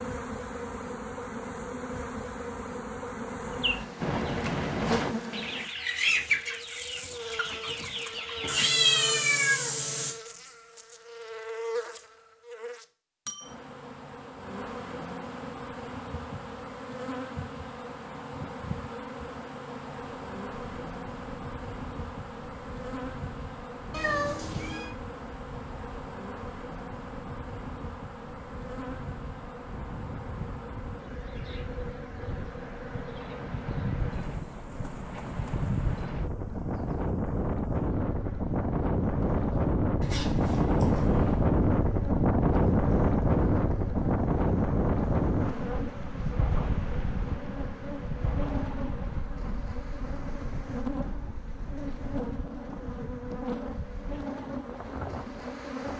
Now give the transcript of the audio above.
(no speech)